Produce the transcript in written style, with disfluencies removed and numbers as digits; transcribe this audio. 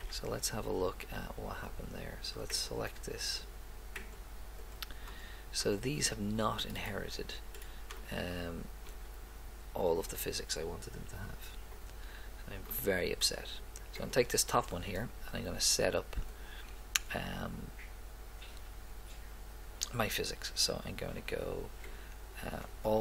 So let's have a look at what happened there. So let's select this. So these have not inherited all of the physics I wanted them to have. So I'm very upset. So I'm going to take this top one here and I'm going to set up my physics. So I'm going to go all